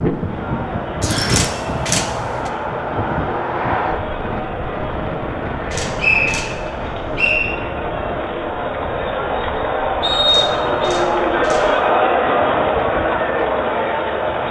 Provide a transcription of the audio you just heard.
(no speech)